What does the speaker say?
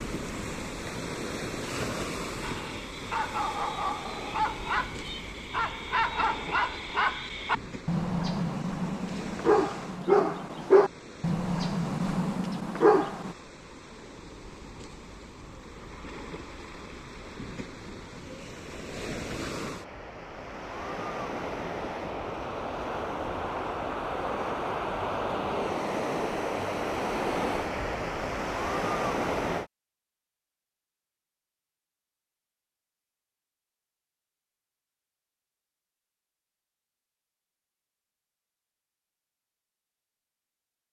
(no speech)